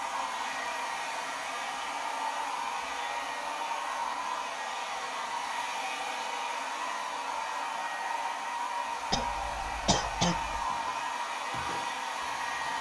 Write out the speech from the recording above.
(no speech)